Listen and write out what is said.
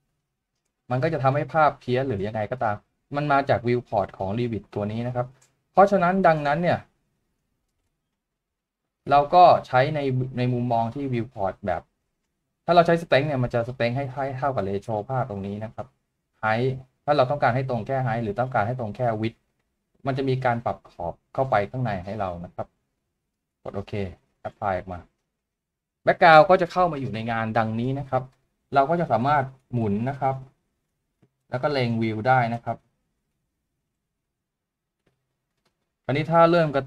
มันก็จะทำให้ภาพเพี้ยนหรือยังไงก็ตามมันมาจากวิวพอร์ตของ Revit ตัวนี้นะครับเพราะฉะนั้นดังนั้นเนี่ยเราก็ใช้ในมุมมองที่วิวพอร์ตแบบถ้าเราใช้สเต็งเนี่ยมันจะสเต็งให้เท่ากับเรโชภาพตรงนี้นะครับไฮถ้าเราต้องการให้ตรงแค่ไฮหรือต้องการให้ตรงแค่วิดมันจะมีการปรับขอบเข้าไปข้างในให้เรานะครับกดโอเคแอพพลายออกมาแบ็คกราวด์ก็จะเข้ามาอยู่ในงานดังนี้นะครับเราก็จะสามารถหมุนนะครับแล้วก็เล็งวิวได้นะครับอันนี้ถ้าเริ่มกระ